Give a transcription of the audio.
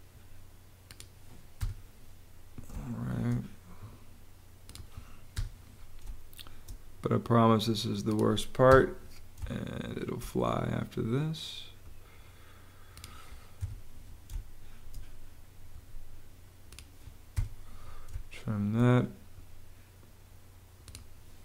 Alright. But I promise this is the worst part, and it'll fly after this. Trim that.